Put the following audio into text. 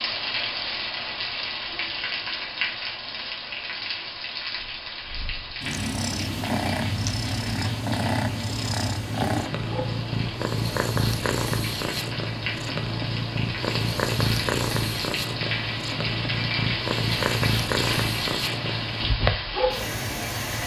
(no speech)